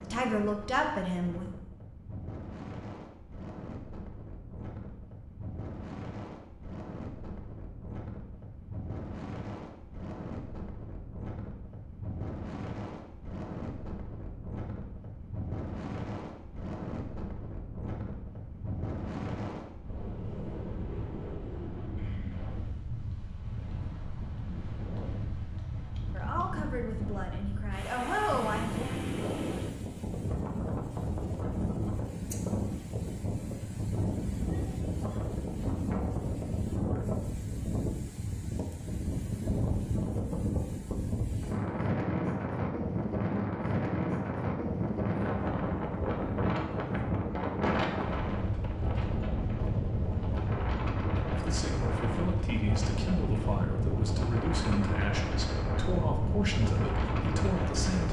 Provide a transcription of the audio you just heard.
Tiger looked up at him with... with blood, and he cried, "Oh, whoa, I'm dead." The signal for Philip Teves to kindle the fire that was to reduce him to ashes tore off portions of it. He tore at the same time.